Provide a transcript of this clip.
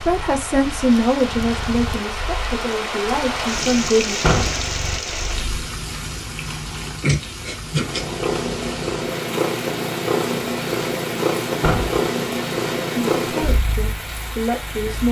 God has sense and knowledge and has making his flexibility life and some good and bad. Let these